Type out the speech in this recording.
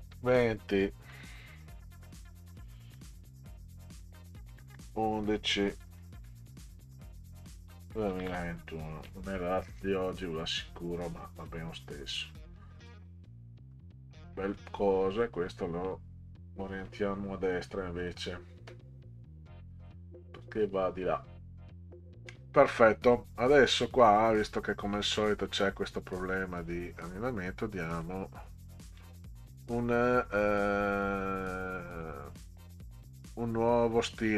20, 11 2021. Non era la di oggi, ve l'assicuro, ma va bene lo stesso. Bel cosa, questo lo orientiamo a destra invece, perché va di là. Perfetto, adesso qua, visto che come al solito c'è questo problema di allineamento, diamo un nuovo stile.